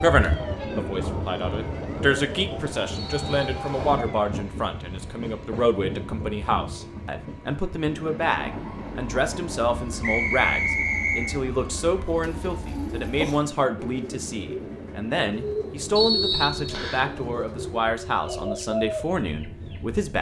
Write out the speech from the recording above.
Governor, a voice replied out of it. There's a geek procession just landed from a water barge in front and is coming up the roadway to Company House. And put them into a bag, and dressed himself in some old rags, until he looked so poor and filthy that it made one's heart bleed to see. And then, he stole into the passage at the back door of the squire's house on the Sunday forenoon, with his bag